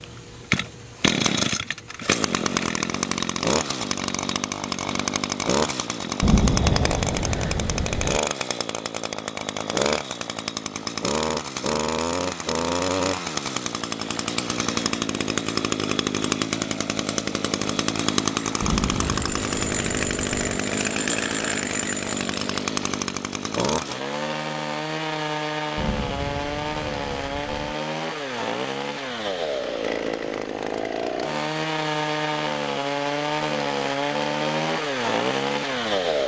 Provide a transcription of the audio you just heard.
(no speech)